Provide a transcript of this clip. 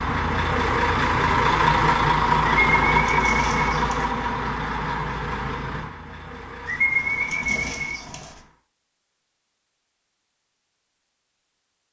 (no speech)